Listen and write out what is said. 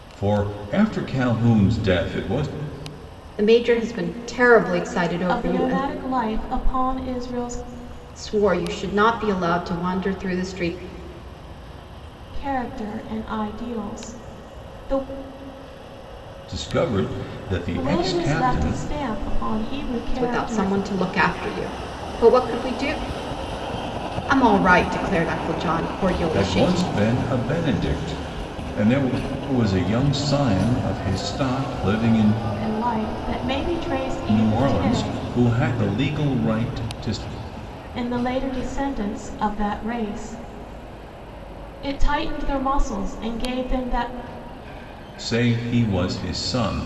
For after Calhoun's death, it was... The Major has been terribly excited over you. A nomadic life upon Israel's... Swore you should not be allowed to wander through the street. Character and ideals. Discovered that the ex-captain left a stamp upon Hebrew character without someone to look after you. But what could we do? I'm all right, declared Uncle John, cordially shaking. There once been a Benedict, and there was a young scion of his stock living in life that may be traced New Orleans, who had the legal right to... in the later descendants of that race. It tightened their muscles and gave them that... Say he was his son.